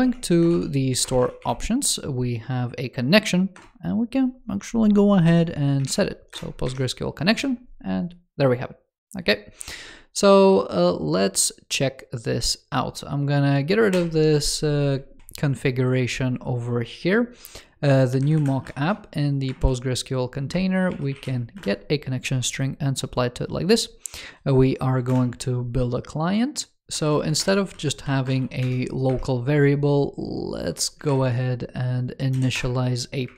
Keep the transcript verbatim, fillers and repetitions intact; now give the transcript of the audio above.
Going to the store options, we have a connection and we can actually go ahead and set it. So PostgreSQL connection, and there we have it. Okay, so uh, let's check this out. I'm gonna get rid of this uh, configuration over here. Uh, the new mock app in the PostgreSQL container, we can get a connection string and supply it to it like this. Uh, we are going to build a client. So instead of just having a local variable, let's go ahead and initialize a